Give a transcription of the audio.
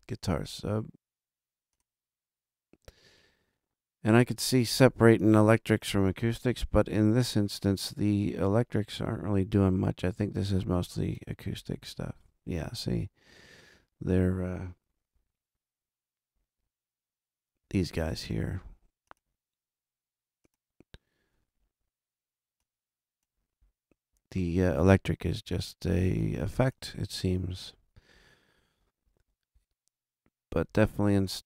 guitar sub. And I could see separating electrics from acoustics, but in this instance, the electrics aren't really doing much. I think this is mostly acoustic stuff. Yeah, see, they're these guys here. The electric is just a effect, it seems. But definitely